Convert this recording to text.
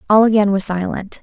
All again was silent.